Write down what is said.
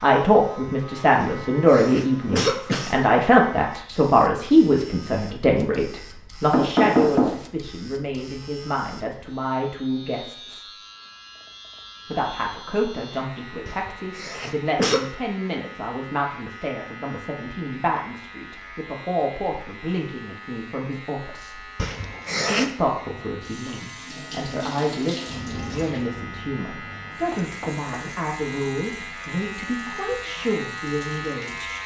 I talked with Mr. Sanderson during the evening, and I felt that, so far as he was concerned at any rate, not a shadow of suspicion remained in his mind as to my two guests. Without hat or coat, I jumped into a taxi, and in less than 10 minutes I was mounting the stairs of No. 17 Batten Street, with the hall porter blinking at me from his office. She was thoughtful for a few moments, and her eyes lit with reminiscent humor. "Doesn't the man, as a rule, wait to be quite sure he is engaged?"